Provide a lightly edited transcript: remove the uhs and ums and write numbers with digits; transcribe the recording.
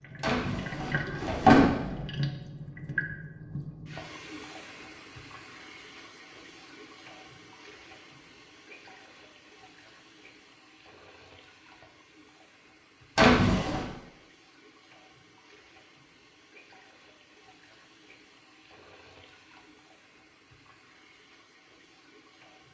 (no speech)